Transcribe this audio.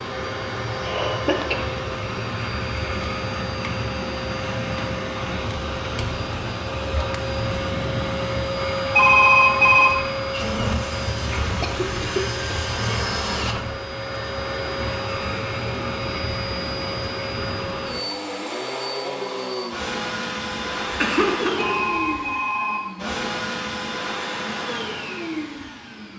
(no speech)